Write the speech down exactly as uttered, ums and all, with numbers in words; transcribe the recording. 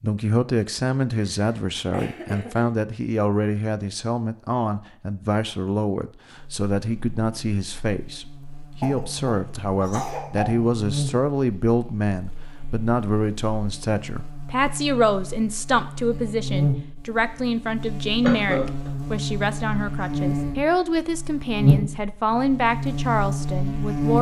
Don Quixote examined his adversary and found that he already had his helmet on and visor lowered, so that he could not see his face. He observed, however, that he was a sturdily built man, but not very tall in stature. Patsy arose and stumped to a position directly in front of Jane Merrick, where she rested on her crutches. Harold with his companions had fallen back to Charleston with war